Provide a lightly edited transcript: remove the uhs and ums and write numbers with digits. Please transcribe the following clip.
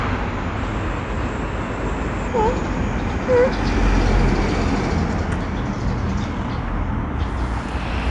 (no speech)